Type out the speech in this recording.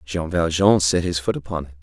Jean Valjean set his foot upon it.